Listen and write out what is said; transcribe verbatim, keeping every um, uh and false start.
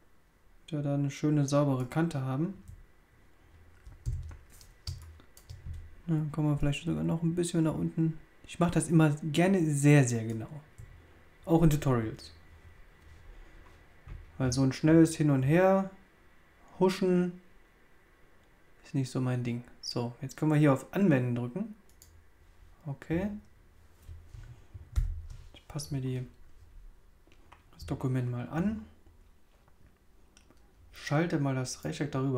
Da da eine schöne saubere Kante haben. Dann kommen wir vielleicht sogar noch ein bisschen nach unten. Ich mache das immer gerne sehr, sehr genau. Auch in Tutorials. Weil so ein schnelles Hin und Her, Huschen, ist nicht so mein Ding. So, jetzt können wir hier auf Anwenden drücken. Okay. Ich passe mir die, das Dokument mal an. Schalte mal das Rechteck darüber.